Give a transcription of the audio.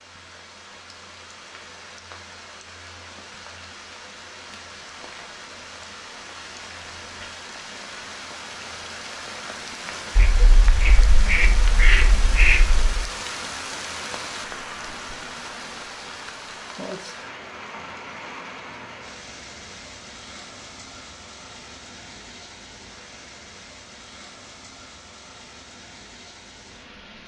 (no speech)